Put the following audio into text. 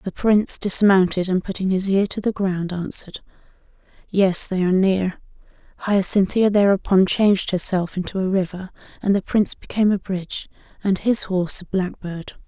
The prince dismounted and, putting his ear to the ground, answered, "Yes, they are near." Hyacinthia thereupon changed herself into a river, and the prince became a bridge, and his horse a blackbird.